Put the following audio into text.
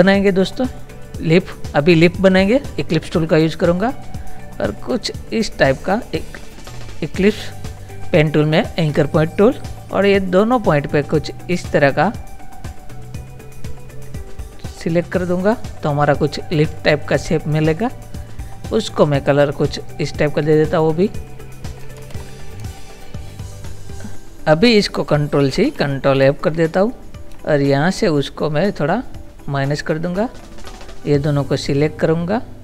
बनाएंगे दोस्तों लिप। अभी लिप बनाएंगे, इक्लिप्स टूल का यूज करूँगा और कुछ इस टाइप का एक इक्लिप्स पेन टूल में एंकर पॉइंट टूल, और ये दोनों पॉइंट पे कुछ इस तरह का सिलेक्ट कर दूंगा तो हमारा कुछ लिप टाइप का शेप मिलेगा। उसको मैं कलर कुछ इस टाइप का दे देता हूँ। वो भी अभी इसको Ctrl+C Ctrl+F कर देता हूँ और यहाँ से उसको मैं थोड़ा माइनस कर दूंगा। ये दोनों को सिलेक्ट करूँगा